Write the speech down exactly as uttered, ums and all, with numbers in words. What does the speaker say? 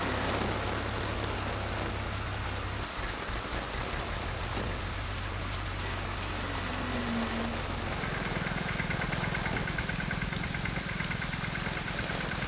(no speech)